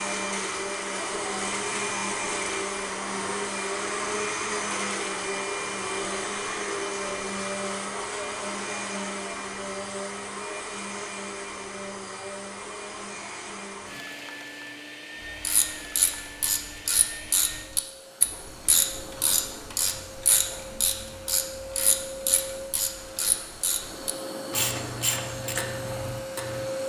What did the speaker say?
(no speech)